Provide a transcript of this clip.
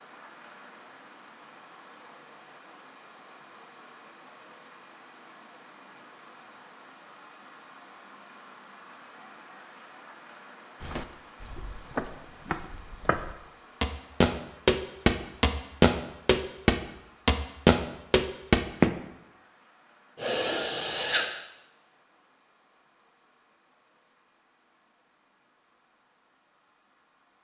(no speech)